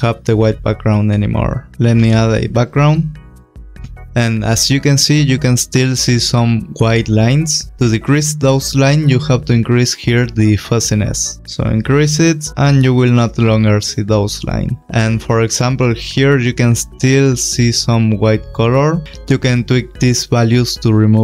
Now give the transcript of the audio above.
have the white background anymore. Let me add a background. And as you can see, you can still see some white lines. To decrease those lines, you have to increase here the fuzziness. So increase it and you will not longer see those lines. And for example, here you can still see some white color. You can tweak these values to remove